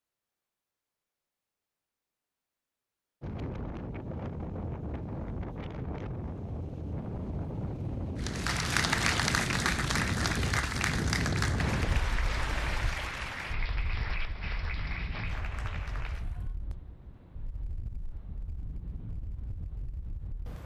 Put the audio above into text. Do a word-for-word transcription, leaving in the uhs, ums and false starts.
(no speech)